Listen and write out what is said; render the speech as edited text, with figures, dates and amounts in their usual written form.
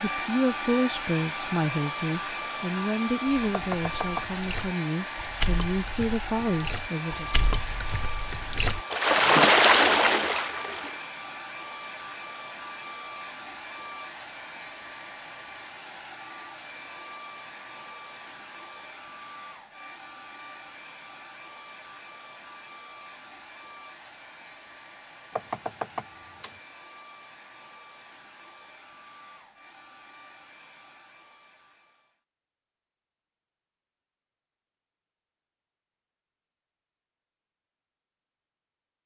But you are foolish birds, my haters, and when the evil day shall come upon you, then you see the folly of it.